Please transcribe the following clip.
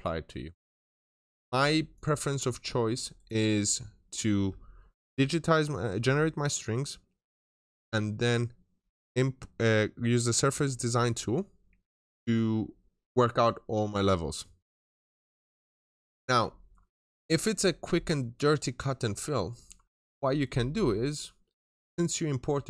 applied to you. My preference of choice is to generate my strings and then use the surface design tool to work out all my levels. Now, if it's a quick and dirty cut and fill, what you can do is, since you imported